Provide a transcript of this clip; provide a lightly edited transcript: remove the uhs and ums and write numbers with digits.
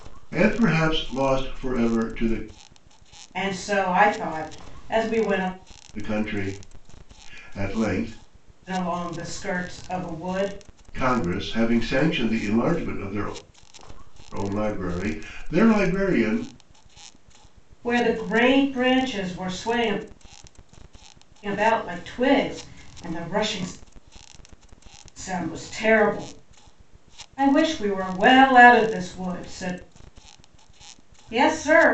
and perhaps lost forever to the... And so I thought, as we went up the country, at length, along the skirts of a wood, Congress, having sanctioned the enlargement of their own library, their librarian, where the great branches were swaying about like twigs, and the rushing sound was terrible. I wish we were well out of this wood, said. Yes, sir.